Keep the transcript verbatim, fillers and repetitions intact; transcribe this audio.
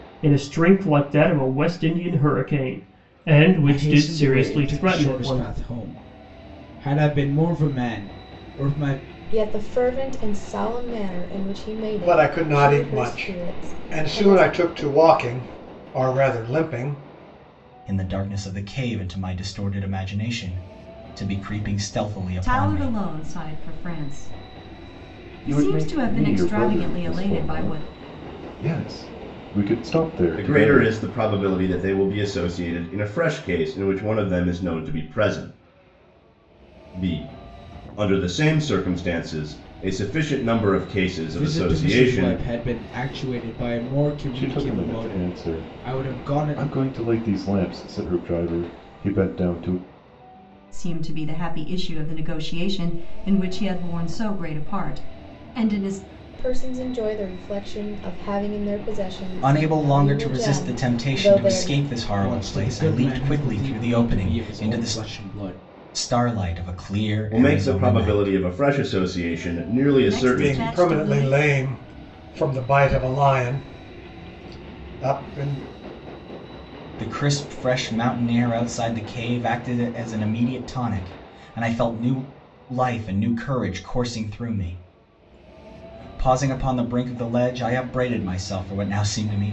in a strength like that of a West Indian hurricane, and which did seriously threaten it. Path home. Had I been more of a man, or if my Yet the fervent and solemn manner in which he made it. But I could not eat much, and soon I took to walking, or rather limping, in the darkness of the cave into my distorted imagination, to be creeping stealthily upon me. Tallard alone sighed for France. He seems to have been extravagantly elated by what... Yes, we could stop there. The greater is the probability that they will be associated in a fresh case in which one of them is known to be present. B. Under the same circumstances, a sufficient number of cases of association had been actuated by a more communicable motive. I would have gone. I'm going to light these lamps, said Hoopdriver. He bent down to. Seemed to be the happy issue of the negotiation in which he had borne so great a part, and in his persons enjoy the reflection of having in their possession. Unable longer to resist the temptation to escape this horrible place, I leaped quickly through the opening into the flesh and blood. Starlight of a clear will make the probability night. Of a fresh association nearly as certain. Being permanently lame from the bite of a lion, up and the crisp, fresh mountain air outside the cave acted as an immediate tonic, and I felt new life and new courage coursing through me. Pausing upon the brink of the ledge, I upbraided myself for what now seemed to me